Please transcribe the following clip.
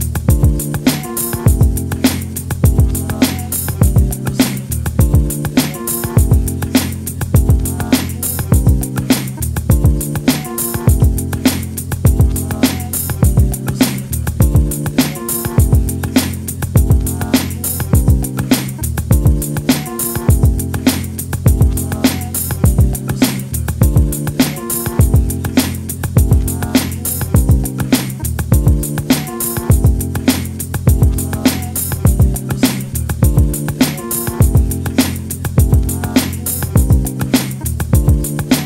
(no speech)